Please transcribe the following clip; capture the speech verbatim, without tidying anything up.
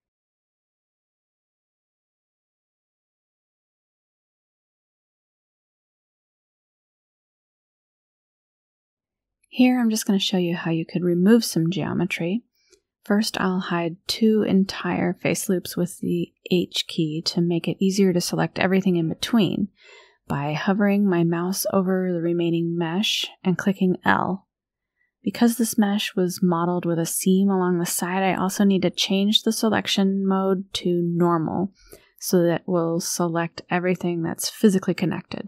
Here I'm just going to show you how you could remove some geometry. First, I'll hide two entire face loops with the H key to make it easier to select everything in between by hovering my mouse over the remaining mesh and clicking L. Because this mesh was modeled with a seam along the side, I also need to change the selection mode to normal so that we'll select everything that's physically connected.